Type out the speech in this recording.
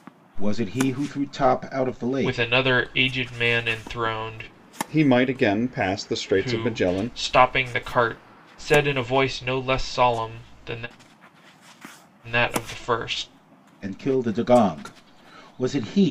Was it he who threw Top out of the lake? With another aged man enthroned. He might again pass the Straits of Magellan. Stopping the cart, said in a voice no less solemn than that of the first. And killed the Dagong. Was it he